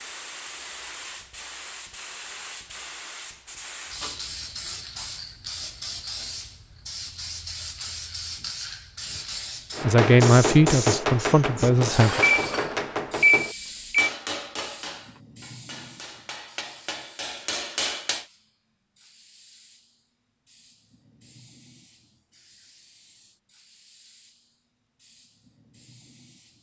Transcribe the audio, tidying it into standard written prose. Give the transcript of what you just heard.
As I gain my feet, I was confronted by the sandwich.